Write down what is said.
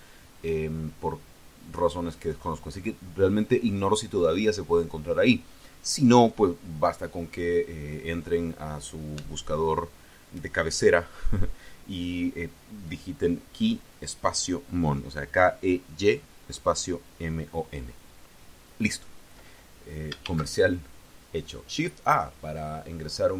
por razones que desconozco. Así que realmente ignoro si todavía se puede encontrar ahí. Si no, pues basta con que entren a su buscador de cabecera y digiten Key espacio Mon, o sea, K-E-Y espacio M-O-N. Listo. Comercial hecho. Shift A para ingresar